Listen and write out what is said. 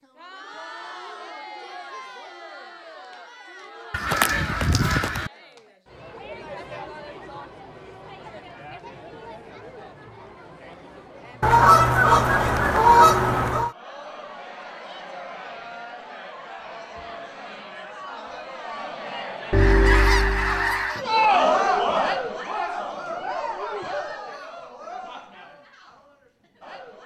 (no speech)